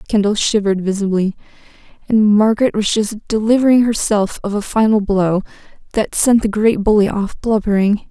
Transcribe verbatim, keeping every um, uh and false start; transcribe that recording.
Kendall shivered visibly, and Margaret was just delivering herself of a final blow that sent the great bully off blubbering.